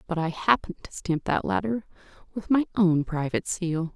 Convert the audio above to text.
but I happened to stamp that letter with my own private seal.